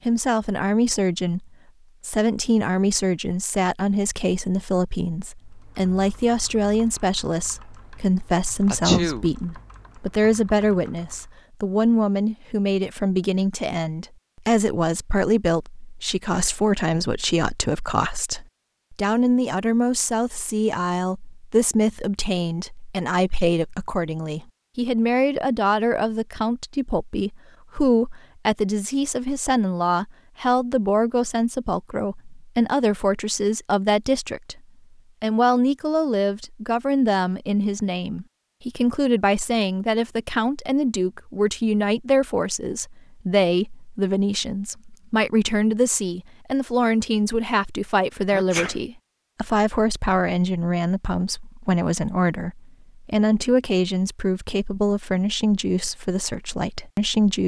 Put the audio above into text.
Himself an Army surgeon, 17 Army surgeons sat on his case in the Philippines, and like the Australian specialists, confessed themselves beaten. But there is a better witness, the one woman who made it from beginning to end. As it was partly built, she cost 4 times what she ought to have cost. Down in the uttermost South Sea Isle, this myth obtained, and I paid accordingly. He had married a daughter of the Count di Poppi, who, at the decease of his son-in-law, held the Borgo San Sepolcro and other fortresses of that district, and while Niccolo lived, governed them in his name. He concluded by saying that if the Count and the Duke were to unite their forces, they, the Venetians, might return to the sea, and the Florentines would have to fight for their liberty. A 5-horsepower engine ran the pumps when it was in order, and on 2 occasions proved capable of furnishing juice for the searchlight.